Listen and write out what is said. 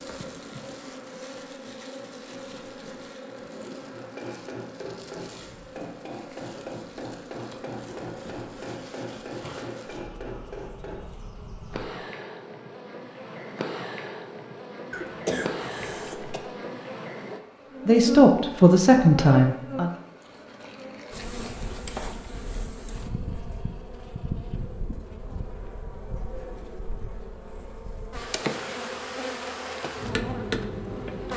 They stopped for the second time.